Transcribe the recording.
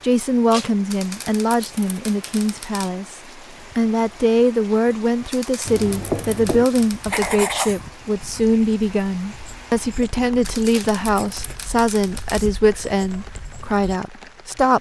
Jason welcomed him and lodged him in the king's palace. And that day the word went through the city that the building of the great ship would soon be begun. As he pretended to leave the house, Sazed, at his wit's end, cried out, "Stop!